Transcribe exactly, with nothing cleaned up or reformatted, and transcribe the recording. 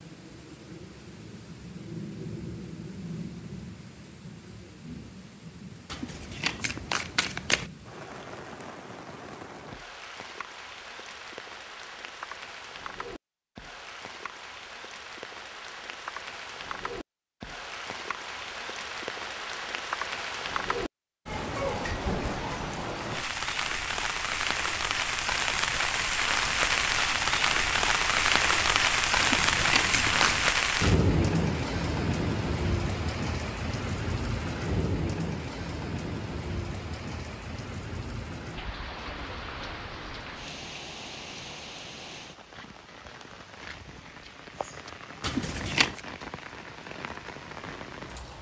(no speech)